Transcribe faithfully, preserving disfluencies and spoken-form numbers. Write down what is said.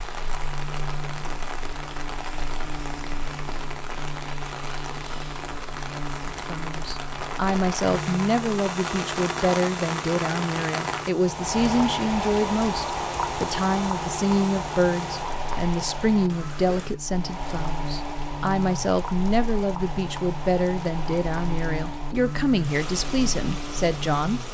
I myself never loved the beechwood better than did our Muriel. It was the season she enjoyed most, the time of the singing of birds, and the springing of delicate scented flowers. I myself never loved the beechwood better than did our Muriel. "Your coming here displease him?" said John.